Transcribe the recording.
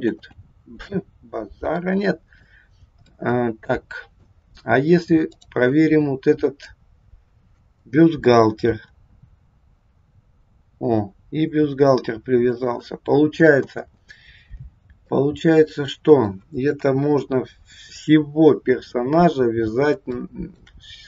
Базара нет. Так. А если проверим вот этот бюстгальтер. О, и бюстгальтер привязался. Получается, что это можно всего персонажа вязать